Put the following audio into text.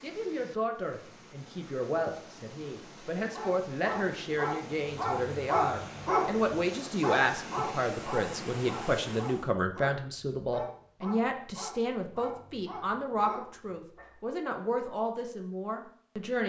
"Give him your daughter, and keep your wealth," said he, "but henceforth let her share in your gains, whatever they are." "And what wages do you ask?" inquired the prince, when he had questioned the newcomer and found him suitable. And yet to stand with both feet on the rock of truth, was it not worth all this and more? The journey